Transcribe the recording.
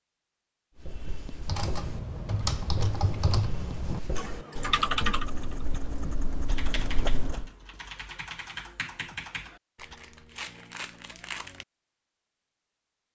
(no speech)